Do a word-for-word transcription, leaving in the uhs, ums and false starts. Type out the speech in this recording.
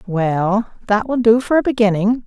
Well, that will do for a beginning.